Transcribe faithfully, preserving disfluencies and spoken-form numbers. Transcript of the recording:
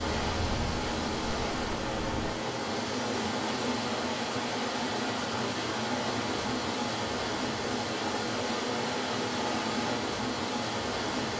(no speech)